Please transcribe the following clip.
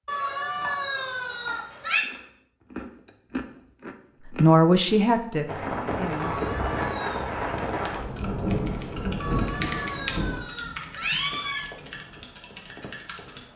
Nor was she hectic,